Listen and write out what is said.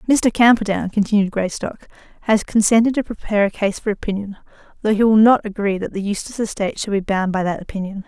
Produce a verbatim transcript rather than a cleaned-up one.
Mister Camperdown, continued Greystock, has consented to prepare a case for opinion, though he will not agree that the Eustace estate shall be bound by that opinion.